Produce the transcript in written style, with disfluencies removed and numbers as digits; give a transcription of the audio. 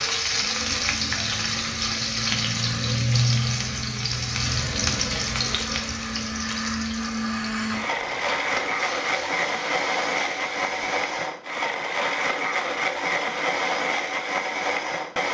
(no speech)